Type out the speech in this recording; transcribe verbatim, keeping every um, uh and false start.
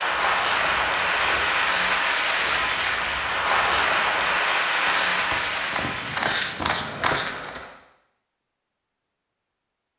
(no speech)